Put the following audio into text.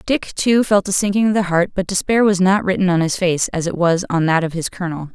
Dick, too, felt a sinking of the heart, but despair was not written on his face as it was on that of his colonel.